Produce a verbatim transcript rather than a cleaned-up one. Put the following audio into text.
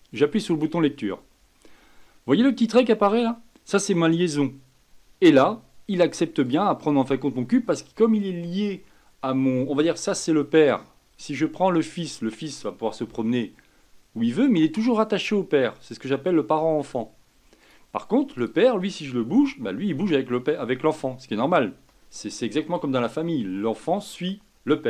J'appuie sur le bouton lecture. Vous voyez le petit trait qui apparaît là? Ça c'est ma liaison. Et là, il accepte bien à prendre en fin de compte mon cube parce que comme il est lié à mon... On va dire ça c'est le père. Si je prends le fils, le fils va pouvoir se promener où il veut, mais il est toujours attaché au père. C'est ce que j'appelle le parent-enfant. Par contre, le père, lui, si je le bouge, bah, lui, il bouge avec le père, avec l'enfant, ce qui est normal. C'est exactement comme dans la famille. L'enfant suit le père.